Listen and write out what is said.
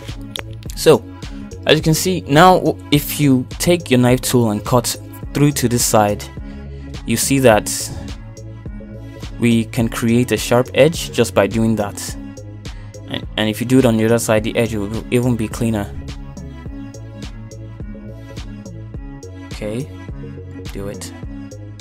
So as you can see now, if you take your knife tool and cut through to this side, you see that we can create a sharp edge just by doing that. And if you do it on the other side, the edge will even be cleaner. Okay, do it.